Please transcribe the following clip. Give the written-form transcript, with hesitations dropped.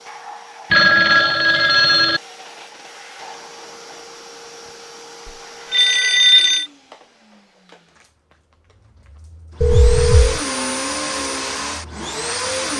(no speech)